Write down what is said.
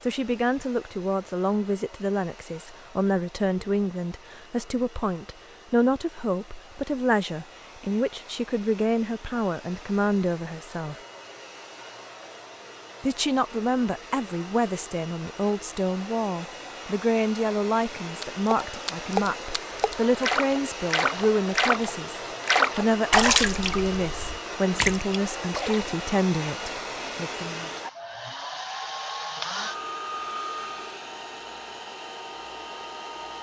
So she began to look towards a long visit to the Lennoxes, on their return to England, as to a point, no not of hope, but of leisure, in which she could regain her power and command over herself. Did she not remember every weather stain on the old stone wall, the grey and yellow lichens that marked it like a map, the little cranesbill that grew in the crevices? For never anything can be amiss when simpleness and duty tender it, said Finlay.